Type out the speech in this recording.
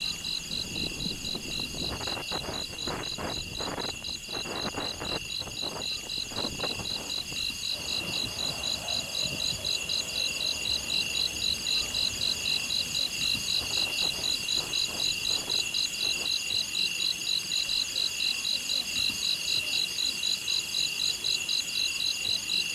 (no speech)